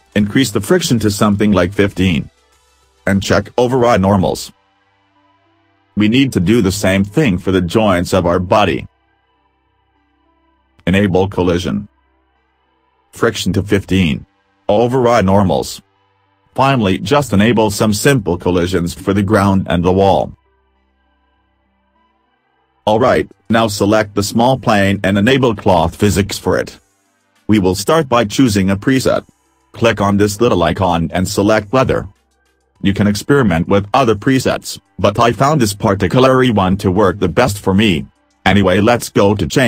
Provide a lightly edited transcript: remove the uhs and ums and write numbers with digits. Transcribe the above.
Increase the friction to something like 15. And check override normals. We need to do the same thing for the joints of our body. Enable collision. Friction to 15. Override normals. Finally, just enable some simple collisions for the ground and the wall. Alright, now select the small plane and enable cloth physics for it. We will start by choosing a preset. Click on this little icon and select leather. You can experiment with other presets, but I found this particular one to work the best for me. Anyway, let's go to change.